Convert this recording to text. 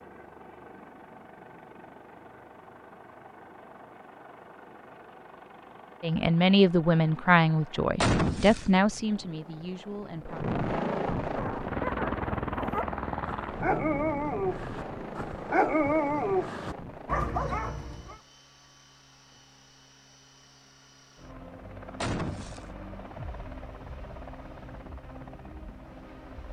And many of the women crying with joy. Death now seemed to me the usual and proper.